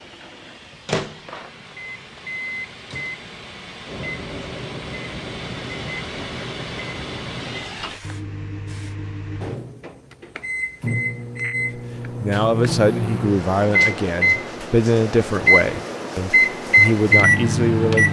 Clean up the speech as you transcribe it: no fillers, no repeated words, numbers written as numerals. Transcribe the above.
Now of a sudden he grew violent again, but in a different way, and he would not easily relinquish